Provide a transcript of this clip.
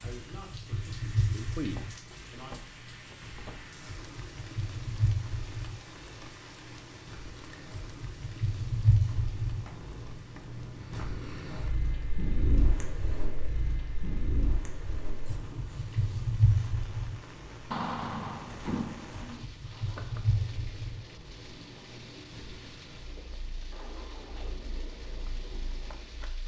Poi